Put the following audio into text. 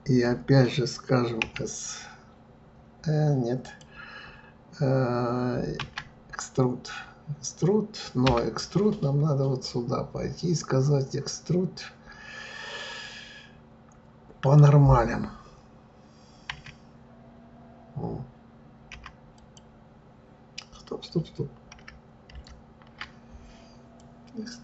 И опять же скажем нет. Extrude. Но extrude нам надо вот сюда пойти и сказать extrude по нормалям. Стоп.